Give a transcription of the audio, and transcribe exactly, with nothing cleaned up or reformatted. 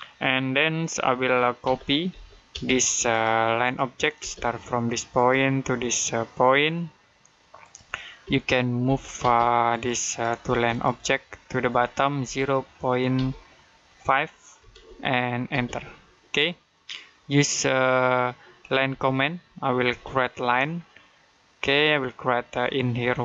and then I will uh, copy this uh, line object, start from this point to this uh, point. You can move uh, this uh, two line object to the bottom zero point five and enter. Okay, use uh, line command. I will create line. Okay, I will create uh, in here